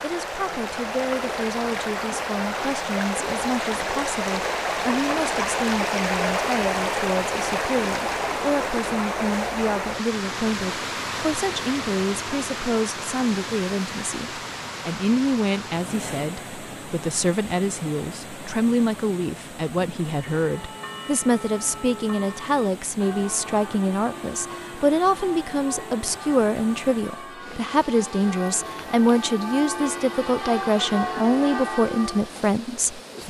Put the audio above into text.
It is proper to vary the phraseology of these formal questions as much as possible, and we must abstain from them entirely towards a superior, or a person with whom we are but little acquainted, for such inquiries presuppose some degree of intimacy. And in he went, as he said, with the servant at his heels, trembling like a leaf at what he had heard. This method of speaking in italics may be striking and artless, but it often becomes obscure and trivial. The habit is dangerous, and one should use this difficult digression only before intimate friends.